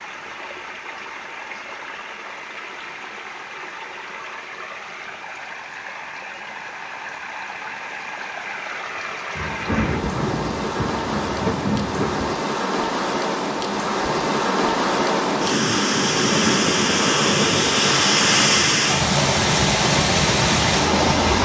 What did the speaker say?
(no speech)